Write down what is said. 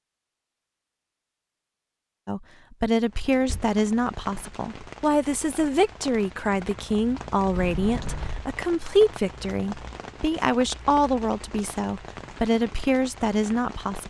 But it appears that is not possible. "Why, this is a victory!" cried the king, all radiant. "A complete victory! I wish all the world to be so, but it appears that is not possible."